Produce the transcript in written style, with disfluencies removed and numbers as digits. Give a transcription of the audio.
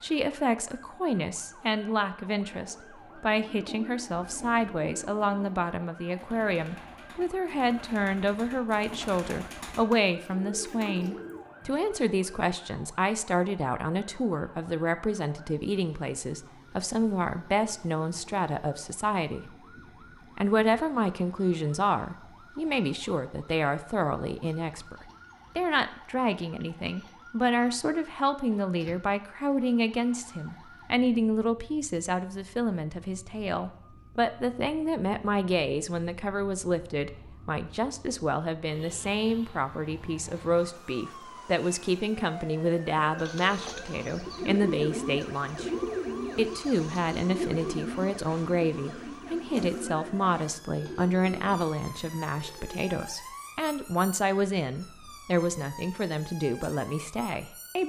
She affects a coyness and lack of interest by hitching herself sideways along the bottom of the aquarium, with her head turned over her right shoulder, away from the swain. To answer these questions, I started out on a tour of the representative eating places of some of our best-known strata of society. And whatever my conclusions are, you may be sure that they are thoroughly inexpert. They're not dragging anything, but are sort of helping the leader by crowding against him and eating little pieces out of the filament of his tail. But the thing that met my gaze when the cover was lifted might just as well have been the same property piece of roast beef that was keeping company with a dab of mashed potato in the Bay State lunch. It too had an affinity for its own gravy and hid itself modestly under an avalanche of mashed potatoes. And once I was in, there was nothing for them to do but let me stay.